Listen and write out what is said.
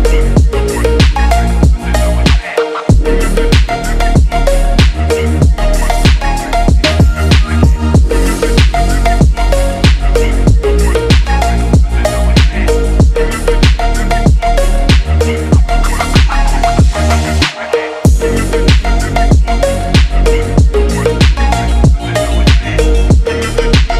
(no speech)